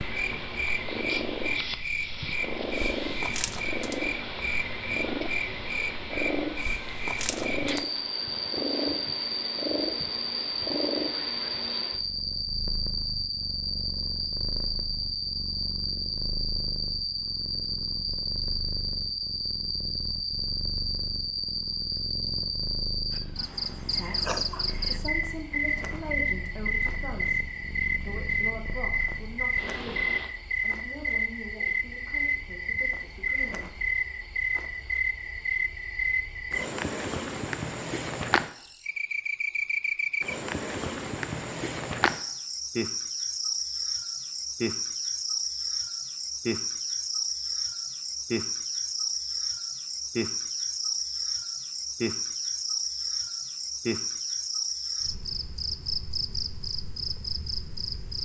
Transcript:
Test to send some political agent over to France, for which Lord Brock would not agree, and no one knew what would be the consequence of this disagreement.